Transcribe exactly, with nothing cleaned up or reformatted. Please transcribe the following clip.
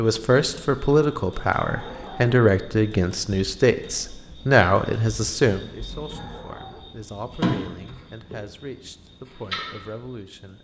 It was first for political power and directed against new states. Now it has assumed a social form, is all-prevailing, and has reached the point of revolution